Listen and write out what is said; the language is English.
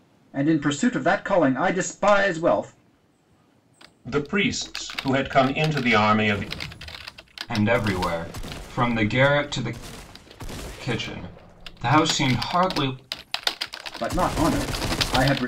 and in pursuit of that calling I despise wealth. The priests who had come into the army of... And everywhere, from the garret to the kitchen, the house seemed hardly... But not honored. I had...